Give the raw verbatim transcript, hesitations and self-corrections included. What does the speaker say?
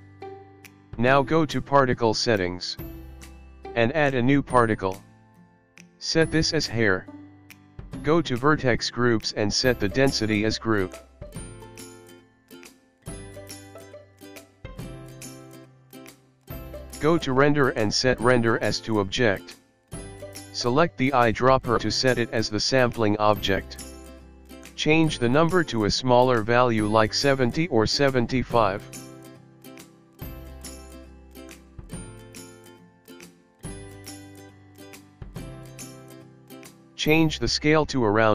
Now go to Particle Settings, and add a new particle. Set this as Hair. Go to Vertex Groups and set the density as Group. Go to Render and set Render as to Object. Select the eyedropper to set it as the sampling object. Change the number to a smaller value like seventy or seventy-five. Change the scale to around